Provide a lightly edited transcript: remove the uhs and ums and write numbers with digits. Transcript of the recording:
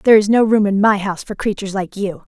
There is no room in my house for creatures like you.